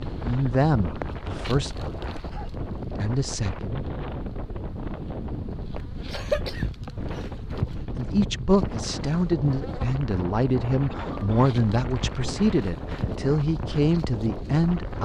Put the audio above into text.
in them, first and a second. And each book astounded and delighted him more than that which preceded it, till he came to the end